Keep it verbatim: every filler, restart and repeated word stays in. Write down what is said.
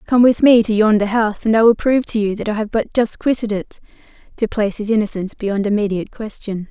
Come with me to yonder house, and I will prove to you that I have but just quitted it, to place his innocence beyond immediate question.